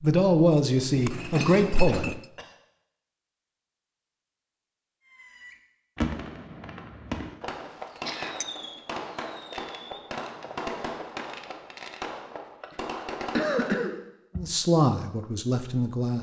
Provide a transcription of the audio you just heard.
Vidal was, you see, a great poet. Sly, what was left in the glass.